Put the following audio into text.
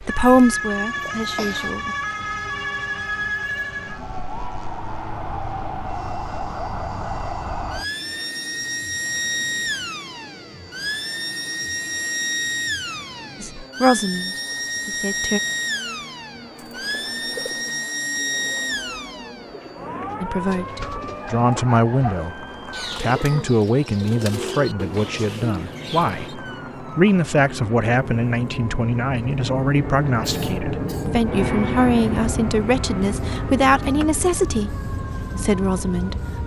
The poems were, as usual, Rosamond, he said to her, and provoked. Drawn to my window, tapping to awaken me, then frightened at what she had done. Why? Reading the facts of what happened in 1929, it is already prognosticated. Prevent you from hurrying us into wretchedness without any necessity, said Rosamond,